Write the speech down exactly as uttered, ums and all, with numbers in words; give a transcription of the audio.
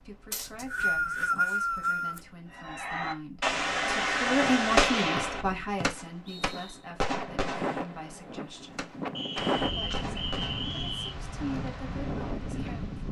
To prescribe drugs is always quicker than to influence the mind. To cure a morphinist by hyoscine needs less effort than curing by suggestion. But it seems to me that the good will is careful.